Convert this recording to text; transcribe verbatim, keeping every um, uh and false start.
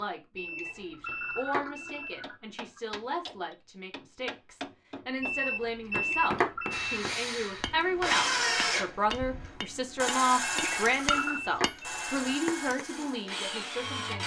like being deceived or mistaken, and she still less liked to make mistakes. And instead of blaming herself, she was angry with everyone else, her brother, her sister-in-law, Brandon himself, for leading her to believe that his circumstances